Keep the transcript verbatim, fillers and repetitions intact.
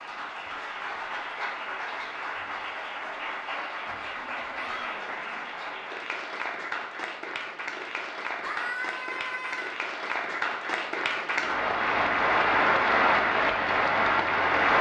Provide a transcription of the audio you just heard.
(no speech)